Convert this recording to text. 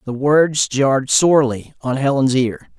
The words jarred sorely on Helen's ear.